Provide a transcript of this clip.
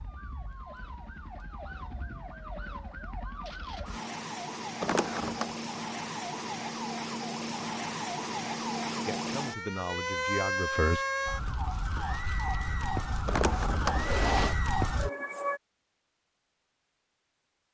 Come to the knowledge of geographers.